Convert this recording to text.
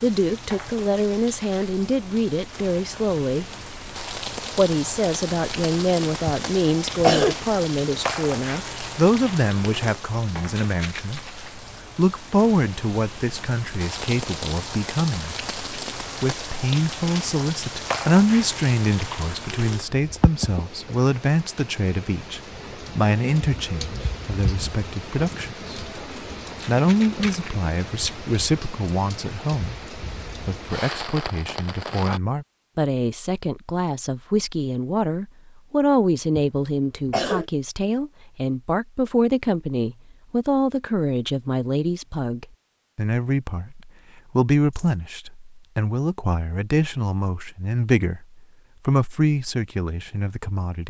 The Duke took the letter in his hand and did read it very slowly. What he says about young men without means going into Parliament is true enough. Those of them which have callings in America look forward to what this country is capable of becoming, with painful solicitude. An unrestrained intercourse between the states themselves will advance the trade of each by an interchange of their respective productions, not only for the supply of reciprocal wants at home, but for exportation to foreign markets. But a second glass of whiskey and water would always enable him to cock his tail and bark before the company with all the courage of my lady's pug. In every part will be replenished, and will acquire additional motion and vigor from a free circulation of the commodity.